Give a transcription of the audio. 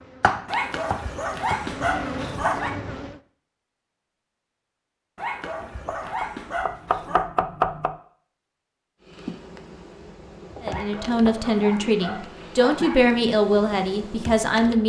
In a tone of tender entreaty, "Don't you bear me ill will, Hetty, because I'm the